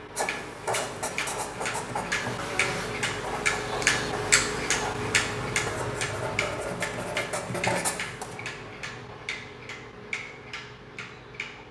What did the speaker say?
(no speech)